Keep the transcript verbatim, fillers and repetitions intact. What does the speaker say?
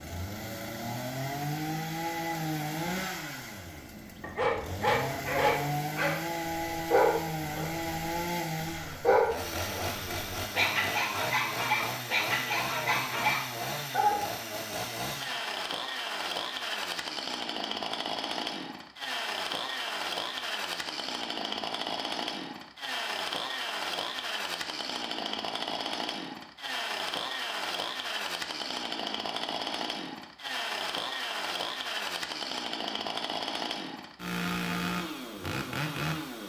(no speech)